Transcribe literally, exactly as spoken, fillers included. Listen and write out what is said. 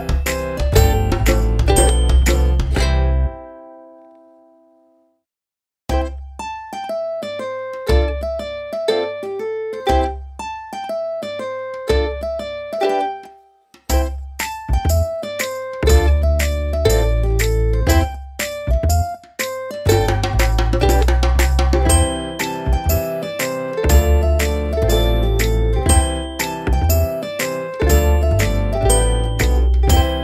(no speech)